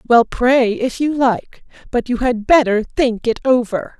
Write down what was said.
Well, pray, if you like, but you had better think it over.